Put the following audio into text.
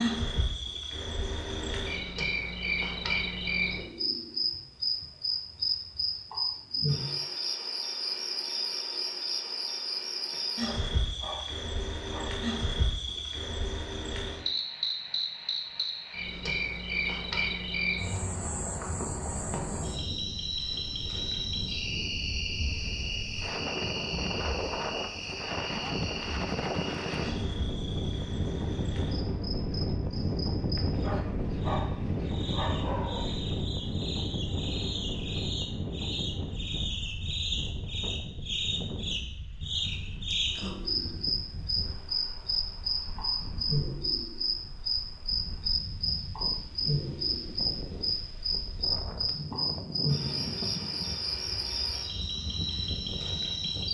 (no speech)